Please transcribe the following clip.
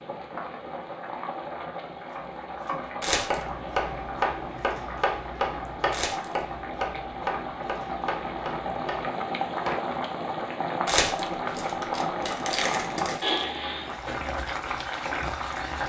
(no speech)